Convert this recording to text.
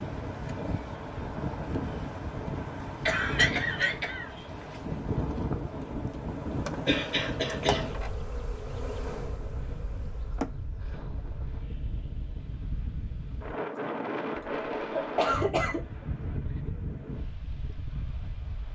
(no speech)